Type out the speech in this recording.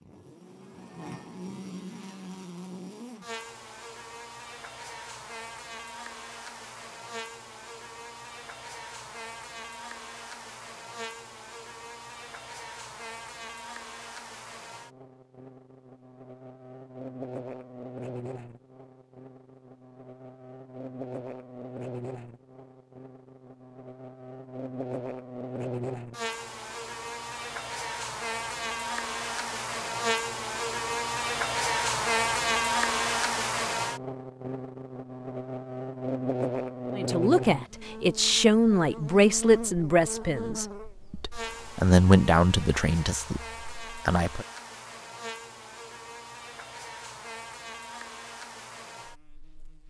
To look at, it shone like bracelets and breastpins. And then went down to the train to sleep. And I put...